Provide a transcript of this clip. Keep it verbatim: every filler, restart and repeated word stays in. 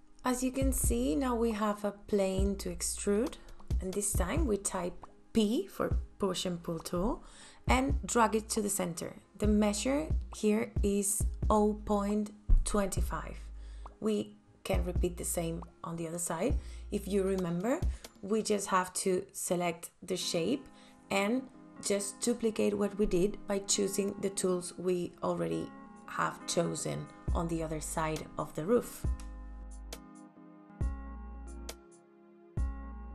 As you can see, now we have a plane to extrude, and this time we type P for push and pull tool and drag it to the center. The measure here is zero point two five. We can repeat the same on the other side. If you remember, we just have to select the shape and just duplicate what we did by choosing the tools we already have chosen on the other side of the roof.